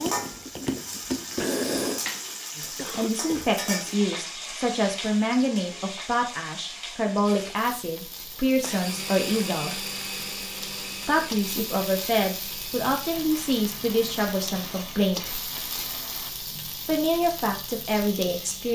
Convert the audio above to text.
and disinfectants used, such as permanganate of potash, carbolic acid, Pearson's, or Eagle. Puppies, if overfed, will often be seized with this troublesome complaint. Familiar facts of everyday experience.